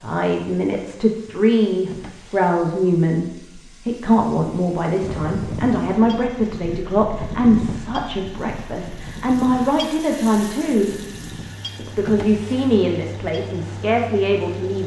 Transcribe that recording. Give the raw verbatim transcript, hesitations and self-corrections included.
Five minutes to three, growled Newman. It can't want more by this time, and I had my breakfast at eight o'clock, and such a breakfast, and my right dinner time too. It's because you see me in this place and scarcely able to leave